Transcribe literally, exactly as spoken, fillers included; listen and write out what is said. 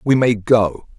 We may go.